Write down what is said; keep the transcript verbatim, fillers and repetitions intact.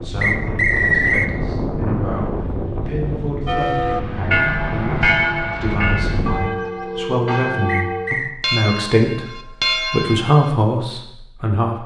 So, let's practice in about fifty, forty-five and devised by Swell Revenue, now extinct, which was half horse and half